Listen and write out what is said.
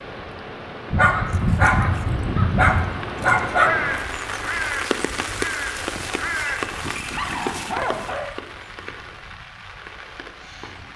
(no speech)